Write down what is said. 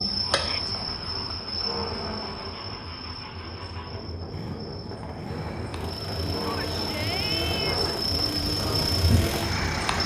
(no speech)